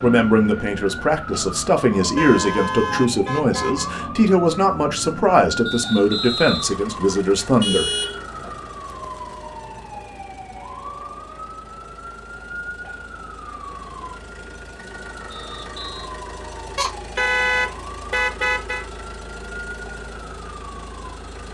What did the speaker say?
Remembering the painter's practice of stuffing his ears against obtrusive noises, Tito was not much surprised at this mode of defense against visitors' thunder.